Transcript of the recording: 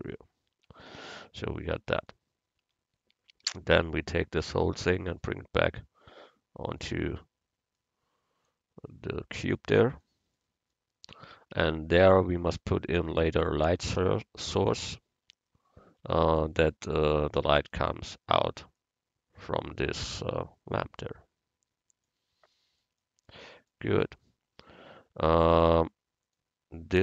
real. So we got that. Then we take this whole thing and bring it back onto the cube there. And there we must put in later light source that the light comes out from this lamp there. Good.